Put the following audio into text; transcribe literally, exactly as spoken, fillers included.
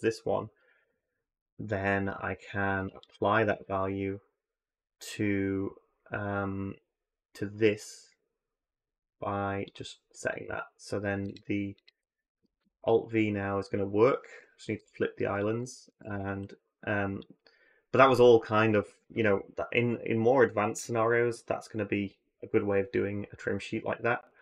this one, then I can apply that value to um, to this by just setting that. So then the Alt V now is going to work. Just need to flip the islands, and um, but that was all kind of, you know, in in more advanced scenarios, that's going to be a good way of doing a trim sheet like that.